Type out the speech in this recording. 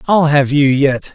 I'll have you yet.